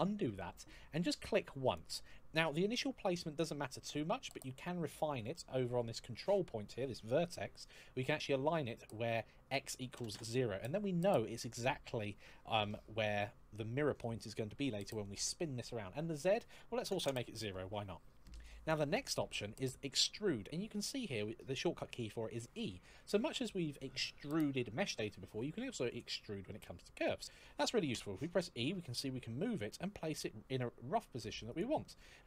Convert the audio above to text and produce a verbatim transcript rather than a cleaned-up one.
undo that and just click once. Now, the initial placement doesn't matter too much, but you can refine it over on this control point here, this vertex. We can actually align it where x equals zero, and then we know it's exactly um, where the mirror point is going to be later when we spin this around. And the z, well, let's also make it zero, why not? Now the next option is extrude, and you can see here the shortcut key for it is E. So much as we've extruded mesh data before, you can also extrude when it comes to curves. That's really useful. If we press E, we can see we can move it and place it in a rough position that we want.